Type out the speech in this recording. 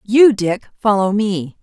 You, Dick, follow me.